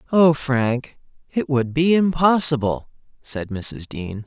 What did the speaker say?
"Oh, Frank, it would be impossible," said Mrs. Dean.